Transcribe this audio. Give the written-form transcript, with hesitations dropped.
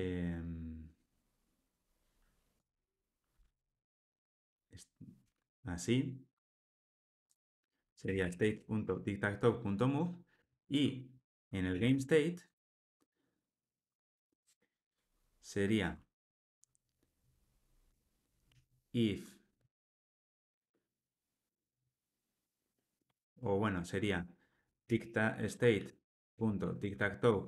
así. Sería state.tictactoe.move y en el GameState sería sería state.tictactoe